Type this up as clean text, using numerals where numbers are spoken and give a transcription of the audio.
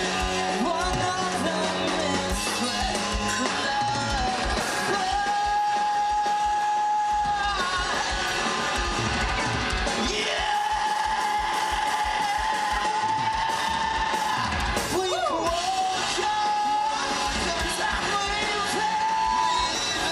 (no speech)